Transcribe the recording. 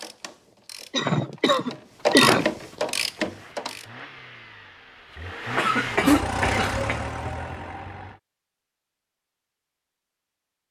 (no speech)